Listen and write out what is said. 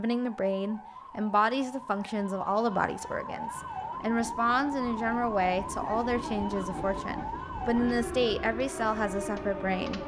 The brain embodies the functions of all the body's organs and responds in a general way to all their changes of fortune. But in this state, every cell has a separate brain,